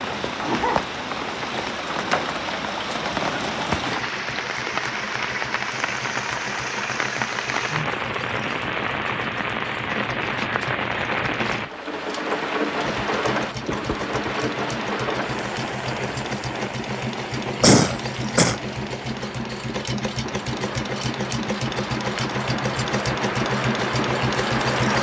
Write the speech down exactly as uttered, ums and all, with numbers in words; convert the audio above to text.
(no speech)